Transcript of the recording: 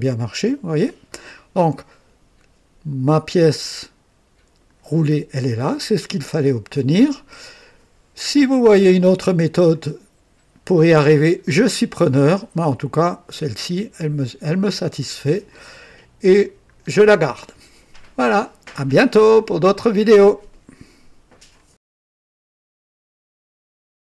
bien marché, vous voyez. Donc, ma pièce roulée, elle est là, c'est ce qu'il fallait obtenir. Si vous voyez une autre méthode pour y arriver, je suis preneur, mais en tout cas, celle-ci, elle me satisfait et je la garde. Voilà, à bientôt pour d'autres vidéos.